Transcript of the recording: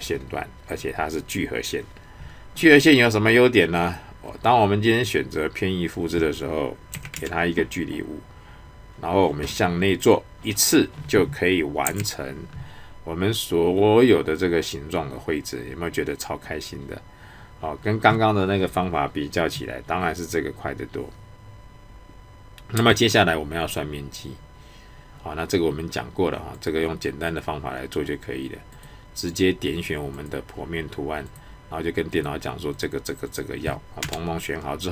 线段，而且它是聚合线。聚合线有什么优点呢？当我们今天选择偏移复制的时候，给它一个距离5，然后我们向内做一次，就可以完成我们所有的这个形状的绘制。有没有觉得超开心的？跟刚刚的那个方法比较起来，当然是这个快得多。那么接下来我们要算面积。那这个我们讲过了这个用简单的方法来做就可以了，直接点选我们的剖面图案，然后就跟电脑讲说这个要，统统选好之后。